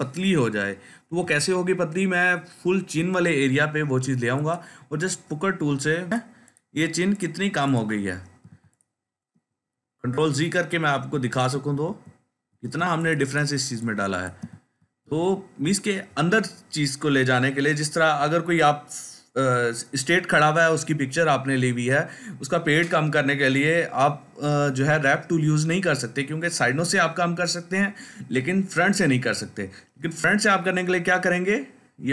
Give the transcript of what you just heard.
पतली हो जाए। तो वो कैसे होगी पतली, मैं फुल चिन वाले एरिया पे वो चीज़ ले आऊँगा और जस्ट पुकर टूल से ये चिन कितनी कम हो गई है, कंट्रोल Z करके मैं आपको दिखा सकूँ तो कितना हमने डिफरेंस इस चीज़ में डाला है। तो मीन्स के अंदर चीज़ को ले जाने के लिए, जिस तरह अगर कोई आप स्टेट खड़ा हुआ है उसकी पिक्चर आपने ली हुई है, उसका पेड़ कम करने के लिए आप जो है रैप टूल यूज़ नहीं कर सकते, क्योंकि साइडों से आप काम कर सकते हैं लेकिन फ्रंट से नहीं कर सकते। लेकिन फ्रंट से आप करने के लिए क्या करेंगे,